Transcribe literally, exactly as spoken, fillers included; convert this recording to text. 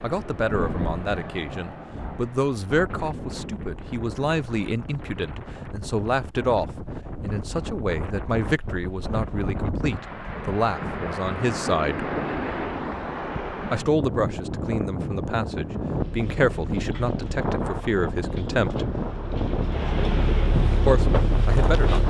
I got the better of him on that occasion, but though Zverkov was stupid, he was lively and impudent, and so laughed it off, and in such a way that my victory was not really complete. The laugh was on his side. I stole the brushes to clean them from the passage, being careful he should not detect it for fear of his contempt. Of course, I had better not